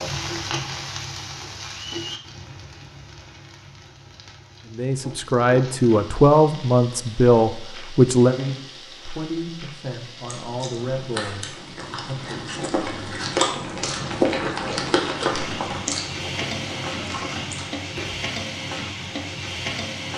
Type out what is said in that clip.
They subscribed to a 12 months bill, which levied 20% on all the rent rolls.